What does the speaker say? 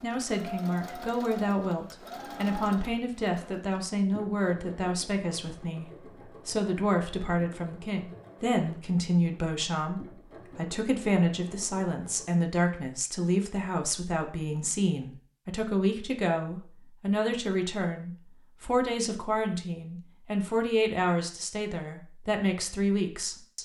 Now said King Mark, Go where thou wilt, and upon pain of death that thou say no word that thou spakest with me. So the dwarf departed from the king. Then, continued Beauchamp, I took advantage of the silence and the darkness to leave the house without being seen. I took a week to go, another to return, 4 days of quarantine, and 48 hours to stay there. That makes 3 weeks.